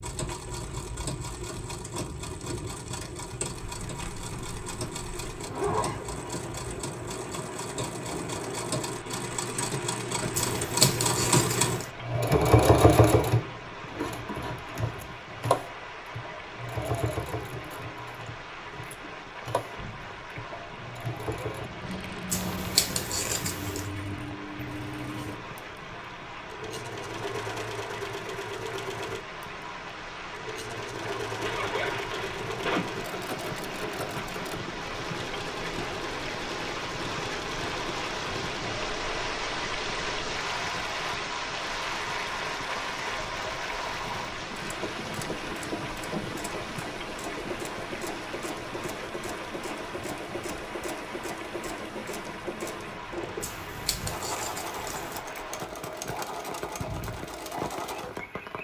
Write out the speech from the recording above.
(no speech)